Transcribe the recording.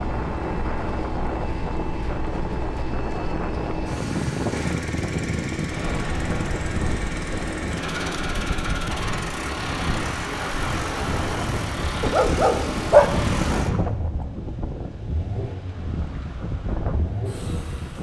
(no speech)